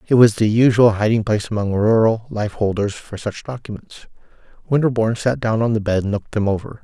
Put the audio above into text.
It was the usual hiding place among rural life holders for such documents. Winterbourne sat down on the bed and looked them over.